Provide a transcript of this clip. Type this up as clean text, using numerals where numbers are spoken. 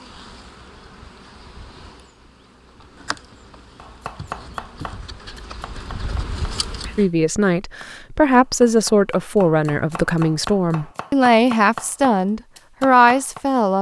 Previous night, perhaps as a sort of forerunner of the coming storm. She lay half stunned. Her eyes fell on